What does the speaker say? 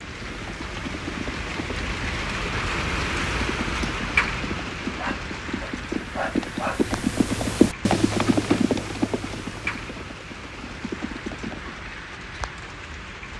(no speech)